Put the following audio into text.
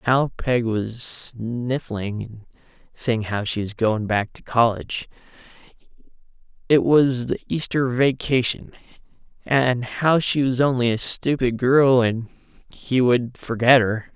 How Peg was sniffling and saying how she was going back to college. It was the Easter vacation, and how she was only a stupid girl and he would forget her.